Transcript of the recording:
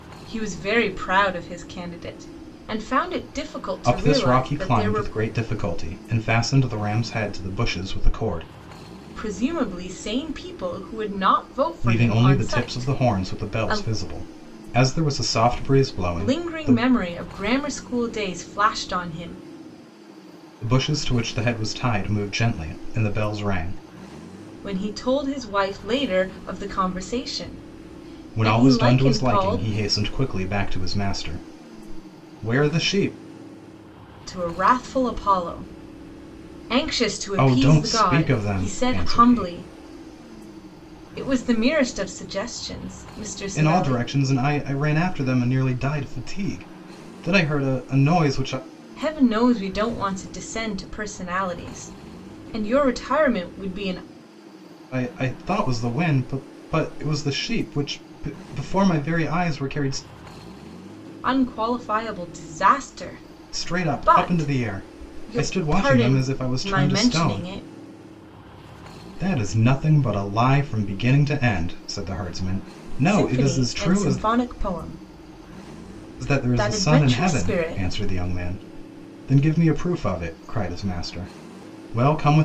He was very proud of his candidate, and found it difficult to realize that there were... Up this rock he climbed with great difficulty, and fastened the ram's head to the bushes with a cord. Presumably sane people who would not vote for him leaving only the tips of the horns with the bells visible. As there was a soft breeze blowing, lingering memory of grammar school days flashed on him. The bushes to which the head was tied moved gently, and the bells rang. When he told his wife later of the conversation. When all was done to his liking, he hastened quickly back to his master. "Where are the sheep?" To a wrathful Apollo. Anxious to appease the god, he said humbly, "It was the merest of suggestions, Mr. Savelli." "In all directions, and I ran after them and nearly died of fatigue. Then I heard a noise which I..." Heaven knows we don't want to descend to personalities, and your retirement would be an... I thought was the wind, but it was the sheep, which before my very eyes were carried... Unqualifiable disaster. Straight up into the air. I stood watching them as if I was turned to stone. "That is nothing but a lie from beginning to end," said the herdsman. "No, it is as true as symphonic poem. As that there is a sun in heaven," answered the young man. "Then give me a proof of it," cried his master. "Well, come with